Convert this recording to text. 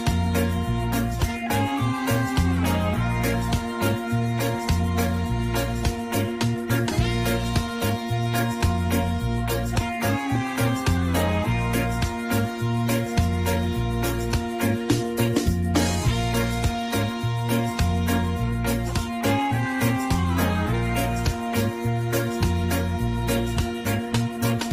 (no speech)